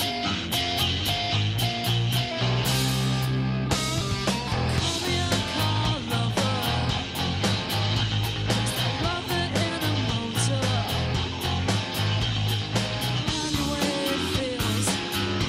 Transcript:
(no speech)